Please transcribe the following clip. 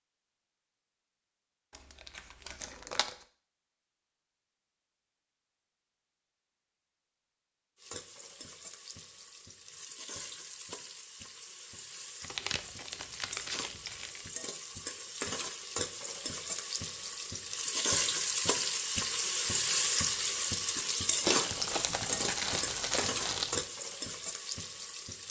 (no speech)